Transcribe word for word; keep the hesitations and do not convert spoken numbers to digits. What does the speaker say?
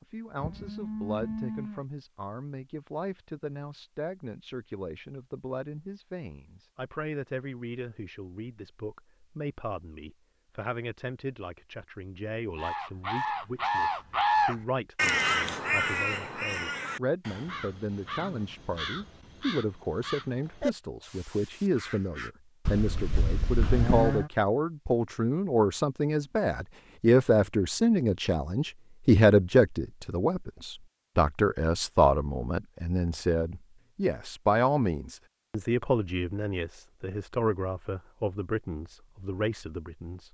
A few ounces of blood taken from his arm may give life to the now stagnant circulation of the blood in his veins. I pray that every reader who shall read this book may pardon me for having attempted, like a chattering jay or like some weak witness, to write them after they had failed. Redmond had been the challenged party. He would, of course, have named pistols, with which he is familiar, and Mister Blake would have been called a coward, poltroon, or something as bad, if, after sending a challenge, he had objected to the weapons. Doctor S. thought a moment, and then said, "Yes, by all means." Is the apology of Nennius, the historiographer of the Britons, of the race of the Britons,